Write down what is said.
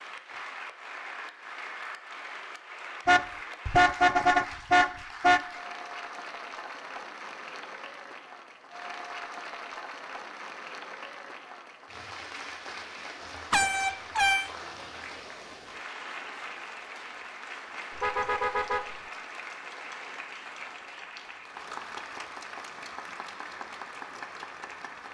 (no speech)